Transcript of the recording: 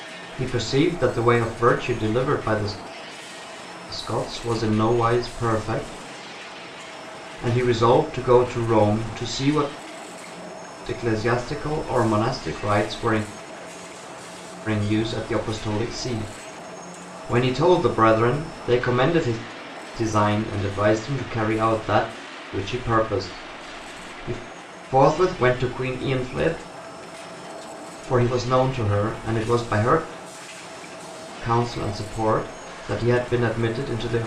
He perceived that the way of virtue delivered by the Scots was in no wise perfect, and he resolved to go to Rome to see what ecclesiastical or monastic rites were in use at the Apostolic See. When he told the brethren, they commended his design and advised him to carry out that which he purposed. He forthwith went to Queen Eanfled, for he was known to her, and it was by her counsel and support that he had been admitted into the